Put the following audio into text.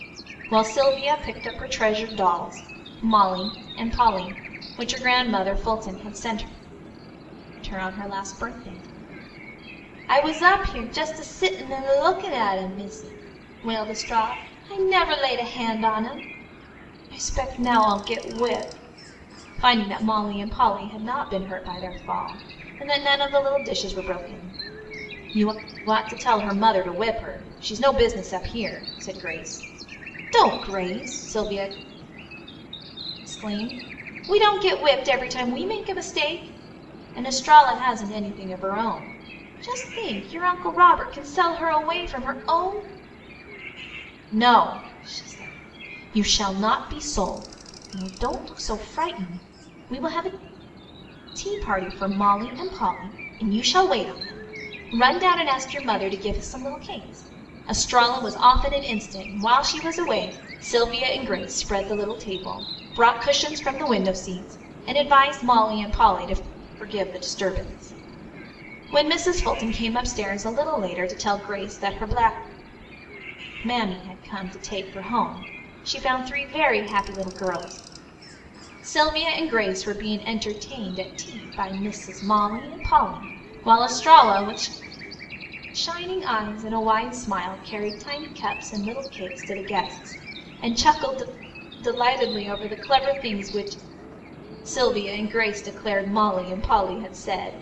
while Sylvia picked up her treasured dolls, Molly and Polly, which her grandmother Fulton had sent her on her last birthday. "I was up here just a-sittin' and a-lookin' at 'em, Missy," wailed Estralla. "I never laid a hand on 'em. I 'spect now I'll get whipped," finding that Molly and Polly had not been hurt by their fall, and that none of the little dishes were broken. "You ought to tell her mother to whip her. She's no business up here," said Grace. "Don't, Grace!" Sylvia exclaimed. "We don't get whipped every time we make a mistake. And Estralla hasn't anything of her own. Just think, your Uncle Robert can sell her away from her own—" "No," she said. "You shall not be sold. Now don't look so frightened. We will have a tea party for Molly and Polly, and you shall wait on them. Run down and ask your mother to give us some little cakes." Estralla was off in an instant, and while she was away, Sylvia and Grace spread the little table, brought cushions from the window seats, and advised Molly and Polly to forgive the disturbance. When Mrs. Fulton came upstairs a little later to tell Grace that her black mammy had come to take her home, she found 3 very happy little girls. Sylvia and Grace were being entertained at tea by Mrs. Molly and Polly, while Estralla, with shining eyes and a wide smile, carried tiny cups and little cakes to the guests, and chuckled delightedly over the clever things which Sylvia and Grace declared Molly and Polly had said.